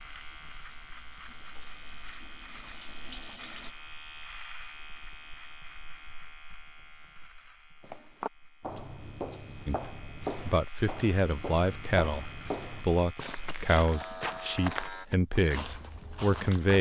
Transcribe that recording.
About 50 head of live cattle, bullocks, cows, sheep, and pigs were conveyed